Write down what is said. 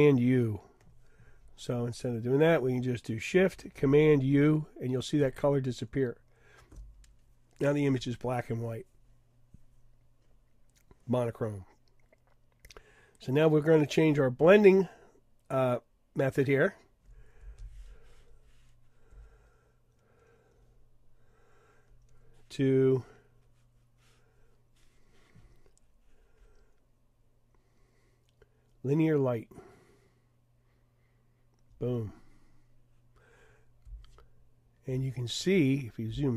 Command U. So instead of doing that, we can just do Shift, Command U, and you'll see that color disappear. Now the image is black and white. Monochrome. So now we're going to change our blending method here. To linear light. Boom. And you can see, if you zoom